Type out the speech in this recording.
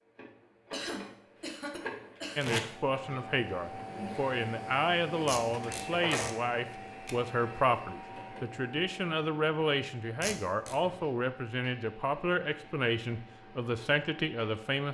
And the expulsion of Hagar. For in the eye of the law, the slave's wife was her property. The tradition of the revelation to Hagar also represented the popular explanation of the sanctity of the famous